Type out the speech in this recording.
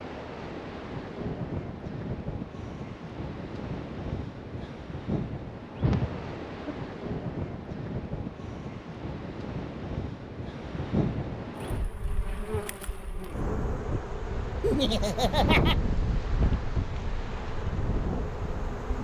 (no speech)